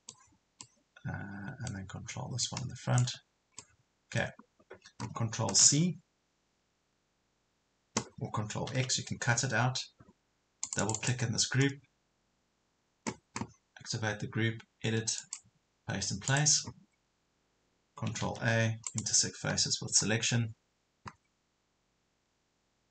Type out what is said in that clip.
and then control this one in the front. Okay, control C or control X, you can cut it out. Double click in this group, activate the group, edit, paste in place. Control A, intersect faces with selection.